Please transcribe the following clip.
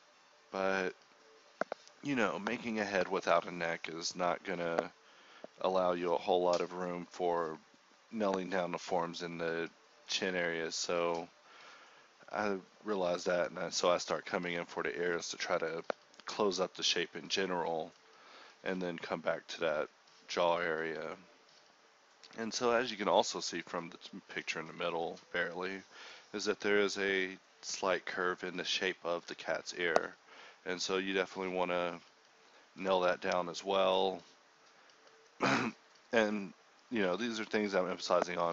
But, you know, making a head without a neck is not going to allow you a whole lot of room for nailing down the forms in the chin area. So I realized that, and so I start coming in for the ears to try to close up the shape in general, and then come back to that jaw area. And so, as you can also see from the picture in the middle, barely, is that there is a slight curve in the shape of the cat's ear. And so you definitely want to nail that down as well. And, you know, these are things I'm emphasizing on